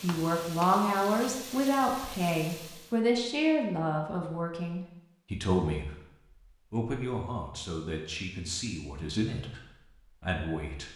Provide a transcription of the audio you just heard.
You work long hours without pay for the sheer love of working. He told me, "Open your heart so that she can see what is in it, and wait."